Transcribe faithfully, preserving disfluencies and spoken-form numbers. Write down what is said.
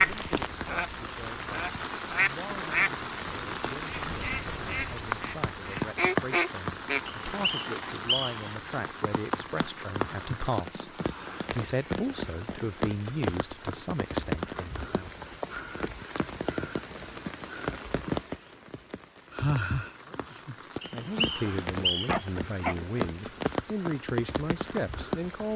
Half of which was lying on the track where the express train had to pass. He said also to have been used to some extent in the south. I hesitated a moment in the biting wind, and retraced my steps, and called